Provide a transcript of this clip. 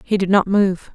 He did not move.